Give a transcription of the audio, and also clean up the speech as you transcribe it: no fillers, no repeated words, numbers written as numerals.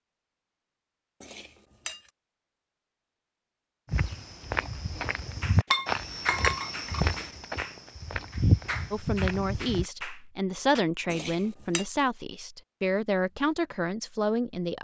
From the northeast and the southern trade wind from the southeast. Here there are countercurrents flowing in the